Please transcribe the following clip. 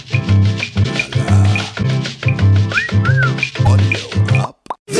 (no speech)